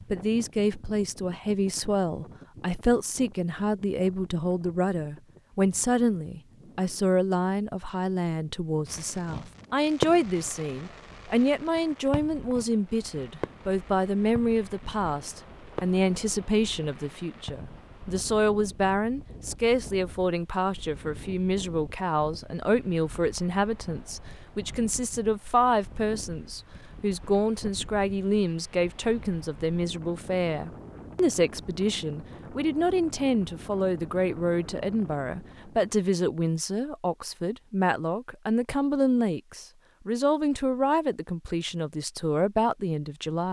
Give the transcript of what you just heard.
but these gave place to a heavy swell. I felt sick and hardly able to hold the rudder, when suddenly I saw a line of high land towards the south. I enjoyed this scene, and yet my enjoyment was embittered, both by the memory of the past and the anticipation of the future. The soil was barren, scarcely affording pasture for a few miserable cows and oatmeal for its inhabitants, which consisted of 5 persons, whose gaunt and scraggy limbs gave tokens of their miserable fare. In this expedition, we did not intend to follow the great road to Edinburgh, but to visit Windsor, Oxford, Matlock, and the Cumberland Lakes, resolving to arrive at the completion of this tour about the end of July.